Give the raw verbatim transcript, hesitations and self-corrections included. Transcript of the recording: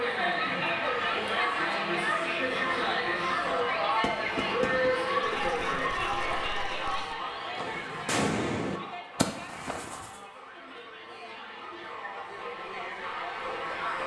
(no speech)